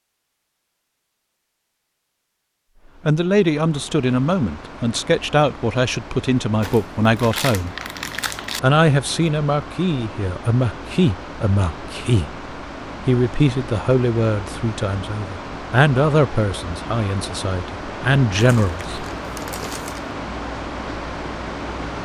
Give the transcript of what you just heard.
And the lady understood in a moment and sketched out what I should put into my book when I got home. And I have seen a marquis here, a marquis, a marquis. He repeated the holy word 3 times over. And other persons high in society, and generals.